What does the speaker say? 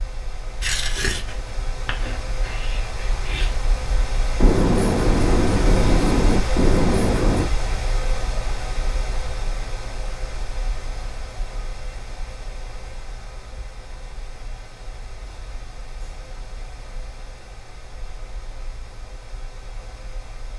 (no speech)